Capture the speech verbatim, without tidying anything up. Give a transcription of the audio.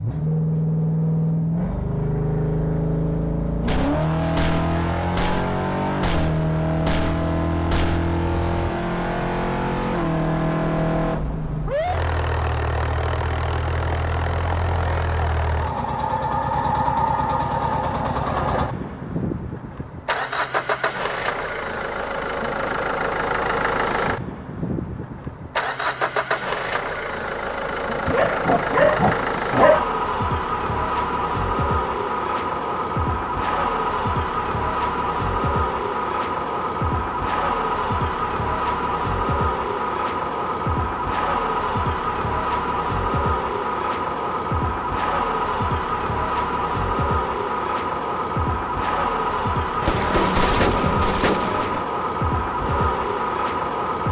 (no speech)